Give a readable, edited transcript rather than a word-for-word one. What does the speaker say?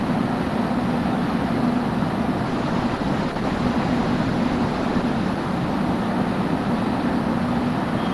(no speech)